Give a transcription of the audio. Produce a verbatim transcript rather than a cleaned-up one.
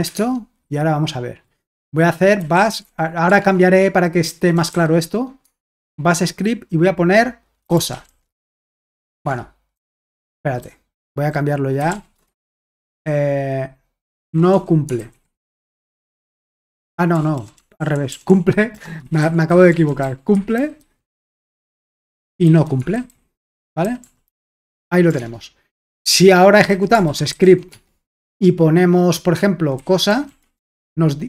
esto y ahora vamos a ver. Voy a hacer bash, ahora cambiaré para que esté más claro esto, bash script y voy a poner cosa. Bueno, espérate, voy a cambiarlo ya. Eh, no cumple. Ah, no, no, al revés, cumple, me, me acabo de equivocar, cumple y no cumple, ¿vale? Ahí lo tenemos. Si ahora ejecutamos script y ponemos, por ejemplo, cosa, nos,